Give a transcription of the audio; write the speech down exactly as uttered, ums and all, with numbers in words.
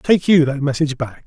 take you that message back.